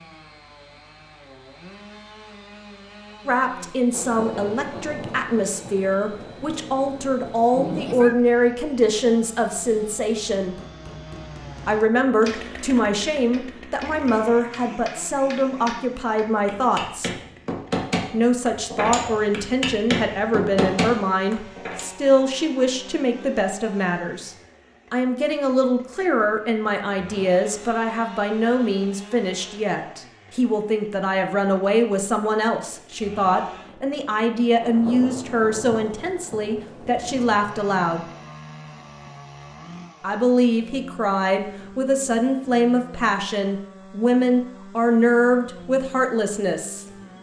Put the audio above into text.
Wrapped in some electric atmosphere which altered all the ordinary conditions of sensation. I remembered, to my shame, that my mother had but seldom occupied my thoughts. No such thought or intention had ever been in her mind. Still, she wished to make the best of matters. I am getting a little clearer in my ideas, but I have by no means finished yet. He will think that I have run away with someone else, she thought, and the idea amused her so intensely that she laughed aloud. I believe, he cried, with a sudden flame of passion, women are nerved with heartlessness.